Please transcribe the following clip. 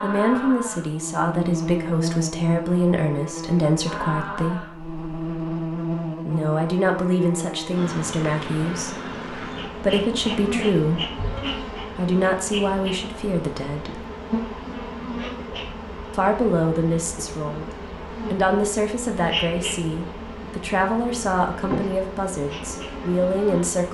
The man from the city saw that his big host was terribly in earnest and answered quietly, "No, I do not believe in such things, Mr. Matthews. But if it should be true, I do not see why we should fear the dead." Far below, the mists rolled, and on the surface of that gray sea, the traveler saw a company of buzzards wheeling in circles